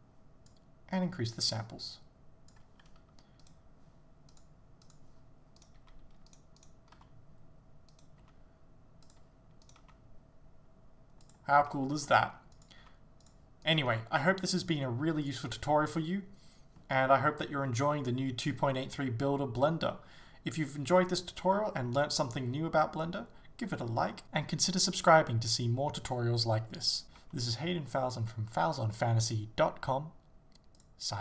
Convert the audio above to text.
and increase the samples. How cool is that? Anyway, I hope this has been a really useful tutorial for you, and I hope that you're enjoying the new 2.83 Builder Blender. If you've enjoyed this tutorial and learnt something new about Blender, give it a like and consider subscribing to see more tutorials like this. This is Hayden Falzon from falzonfantasy.com.